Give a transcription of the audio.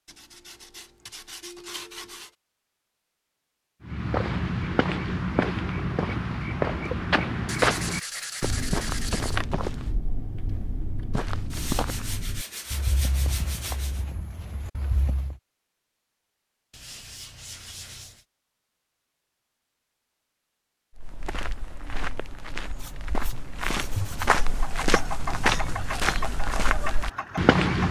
(no speech)